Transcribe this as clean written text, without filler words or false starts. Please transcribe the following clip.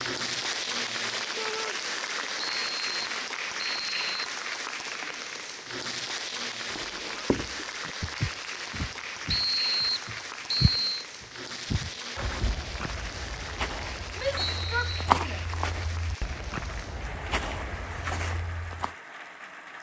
(no speech)